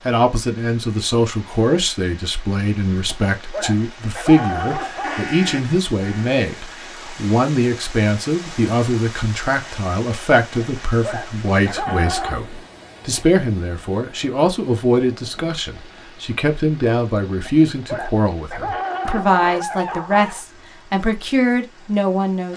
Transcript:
At opposite ends of the social course, they displayed in respect to the figure that each in his way made. One the expansive, the other the contractile effect of the perfect white waistcoat. To spare him, therefore, she also avoided discussion. She kept him down by refusing to quarrel with him. Improvised like the rest, and procured no one knows